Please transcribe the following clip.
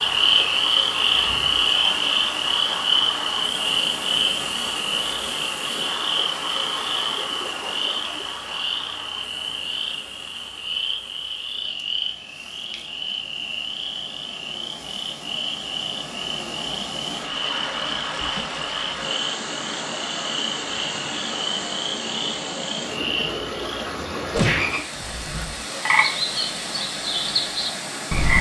(no speech)